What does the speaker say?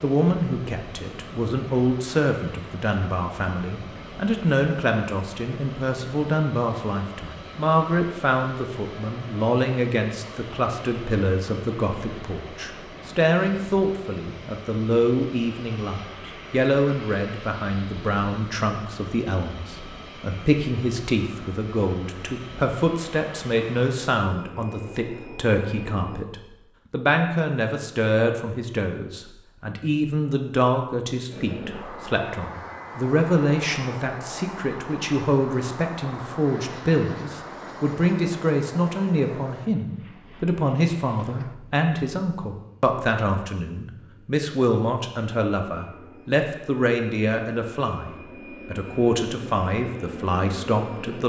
The woman who kept it was an old servant of the Dunbar family, and had known Clement Austin in Percival Dunbar's lifetime. Margaret found the footman lolling against the clustered pillars of the Gothic porch, staring thoughtfully at the low evening light, yellow and red behind the brown trunks of the elms, and picking his teeth with a gold tooth. Her footsteps made no sound on the thick Turkey carpet. The banker never stirred from his doze, and even the dog at his feet slept on. The revelation of that secret which you hold respecting the forged bills would bring disgrace not only upon him, but upon his father and his uncle. But that afternoon, Miss Wilmot and her lover left the Reindeer in a fly. At 4:45 the fly stopped at the